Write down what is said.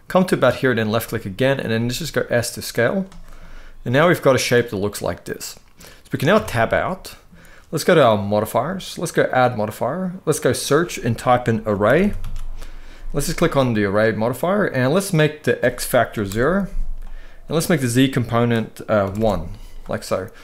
Come to about here and then left click again, and then just go S to scale. And now we've got a shape that looks like this. So we can now tab out. Let's go to our modifiers. Let's go add modifier. Let's go search and type in array. Let's just click on the array modifier and let's make the X factor 0. And let's make the Z component 1, like so.